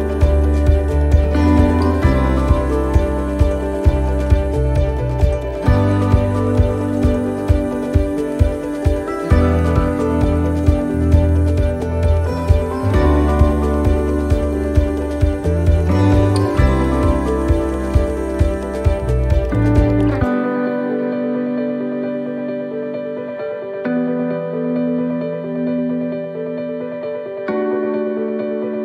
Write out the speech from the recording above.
(no speech)